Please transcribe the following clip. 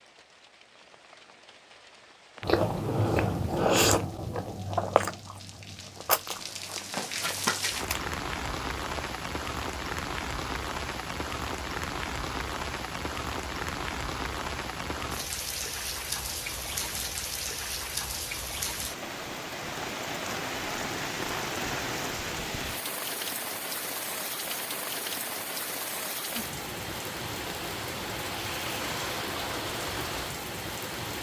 (no speech)